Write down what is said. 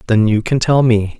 Then you can tell me.